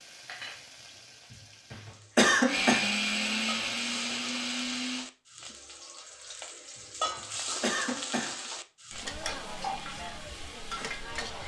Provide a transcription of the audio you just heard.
(no speech)